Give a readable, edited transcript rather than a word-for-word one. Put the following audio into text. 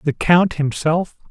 the Count himself